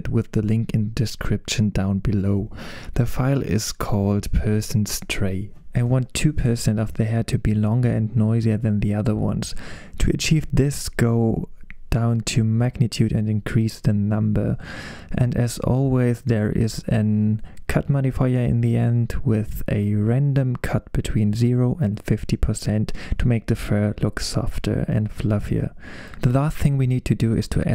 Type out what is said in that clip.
with the link in the description down below. The file is called Person Stray. I want 2% of the hair to be longer and noisier than the other ones. To achieve this, go down to magnitude and increase the number. And as always, there is an cut modifier in the end with a random cut between 0 and 50% to make the fur look softer and fluffier. The last thing we need to do is to